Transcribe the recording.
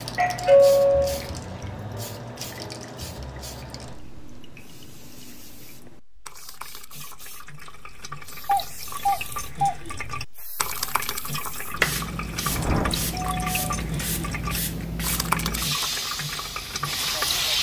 (no speech)